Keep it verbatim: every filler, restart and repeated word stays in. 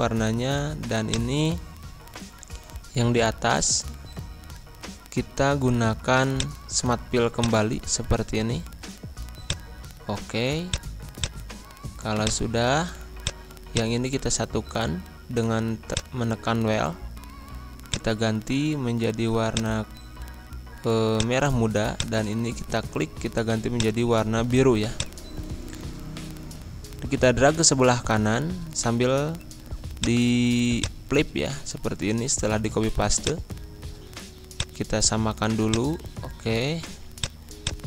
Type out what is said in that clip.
warnanya, dan ini yang di atas kita gunakan smart fill kembali seperti ini. Oke, kalau sudah, yang ini kita satukan dengan menekan Well, kita ganti menjadi warna e, merah muda, dan ini kita klik, kita ganti menjadi warna biru ya. Kita drag ke sebelah kanan sambil di flip ya, seperti ini. Setelah di copy paste, kita samakan dulu. Oke,